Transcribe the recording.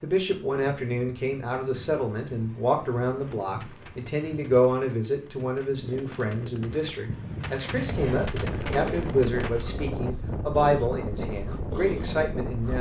The bishop one afternoon came out of the settlement and walked around the block, intending to go on a visit to one of his new friends in the district. As Chris came up to him, Captain Blizzard was speaking, a Bible in his hand, great excitement and